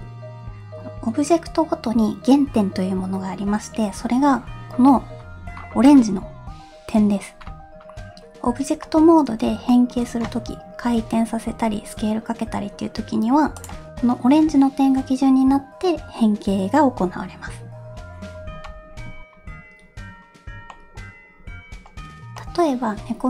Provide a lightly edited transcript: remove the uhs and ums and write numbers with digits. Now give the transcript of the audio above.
オブジェクトごとに原点というものがありまして、それがこのオレンジの点です。オブジェクトモードで変形するとき、回転させたりスケールかけたりっていうときには、このオレンジの点が基準になって変形が行われます。例えば猫